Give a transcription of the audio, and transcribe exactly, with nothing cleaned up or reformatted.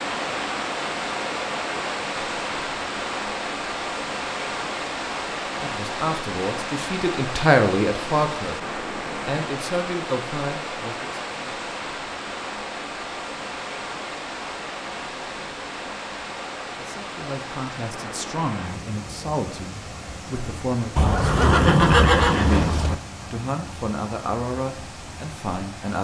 It was afterwards defeated entirely at Falkirk, and its surgical plan was life contrasted strongly in its solitude with the former past to hunt for another aurora and find another